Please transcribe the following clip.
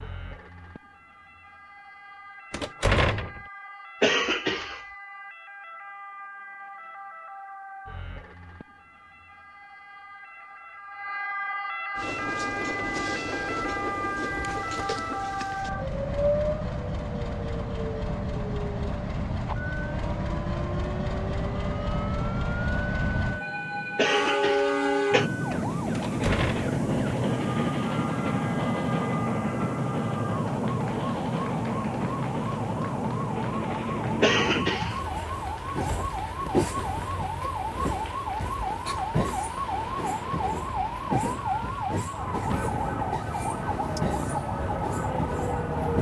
(no speech)